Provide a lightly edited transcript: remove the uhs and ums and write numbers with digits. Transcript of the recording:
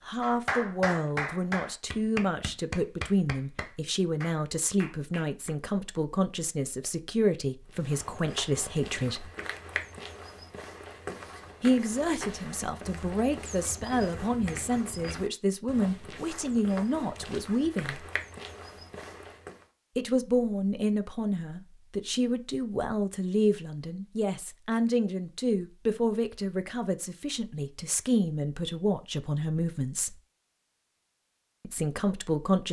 Half the world were not too much to put between them if she were now to sleep of nights in comfortable consciousness of security from his quenchless hatred. He exerted himself to break the spell upon his senses which this woman, wittingly or not, was weaving. It was borne in upon her that she would do well to leave London, yes, and England too, before Victor recovered sufficiently to scheme and put a watch upon her movements. It's in comfortable consciousness